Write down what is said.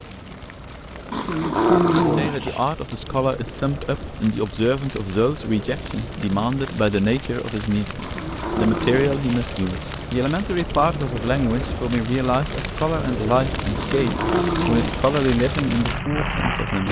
They say that the art of the scholar is summed up in the observance of those rejections demanded by the nature of his medium, the material he must use. The elementary particles of language will be realized as colour and light and shape, when its scholarly living in the full sense of them.